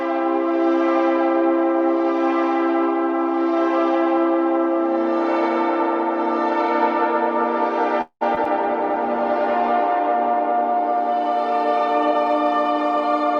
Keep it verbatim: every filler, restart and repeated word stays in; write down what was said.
(no speech)